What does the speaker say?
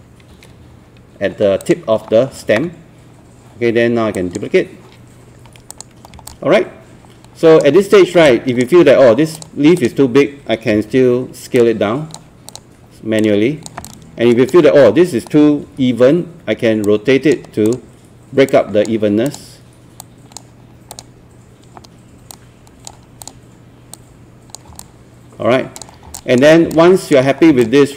at the tip of the stem. Okay, then now I can duplicate. Alright, so at this stage, right, if you feel that, oh, this leaf is too big, I can still scale it down manually. And if you feel that, oh, this is too even, I can rotate it to break up the evenness. Alright, and then once you're happy with this,